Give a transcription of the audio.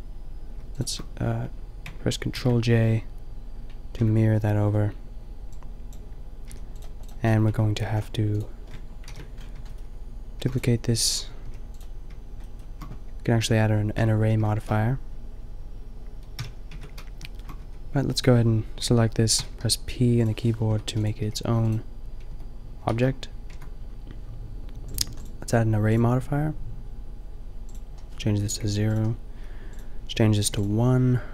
Let's press Ctrl-J to mirror that over. And we're going to have to duplicate this. We can actually add an array modifier. But let's go ahead and select this, press P on the keyboard to make it its own object. Let's add an array modifier. Change this to 0. Let's change this to 1.